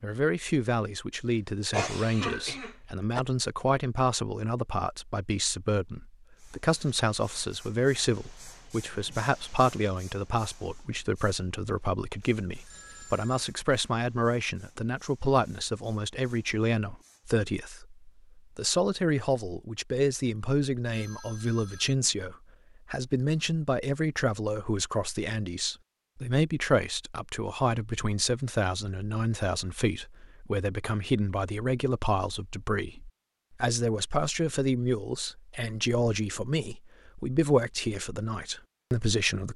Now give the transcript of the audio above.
There are very few valleys which lead to the central ranges, and the mountains are quite impassable in other parts by beasts of burden. The Customs House officers were very civil, which was perhaps partly owing to the passport which the President of the Republic had given me, but I must express my admiration at the natural politeness of almost every Chileno. 30th. The solitary hovel which bears the imposing name of Villa Vicencio has been mentioned by every traveller who has crossed the Andes. They may be traced up to a height of between 7,000 and 9,000 feet, where they become hidden by the irregular piles of debris. As there was pasture for the mules and geology for me, we bivouacked here for the night, in the position of the